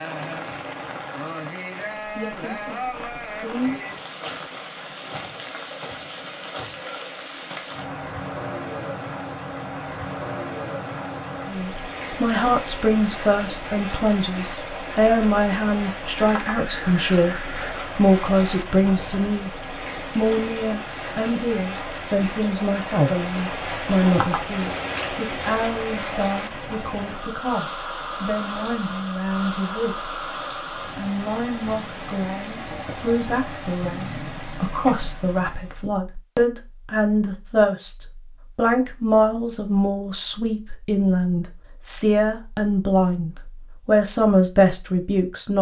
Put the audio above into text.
My heart springs first and plunges, ere my hand strike out from shore. More close it brings to me, more near and dear than seems my fatherland, my mother sea. Its arrowy star recalled the car, then winding round the wood, and Lion Rock grey threw back the rain across the rapid flood. And thirst, blank miles of moor sweep inland, sere and blind, where summer's best rebukes not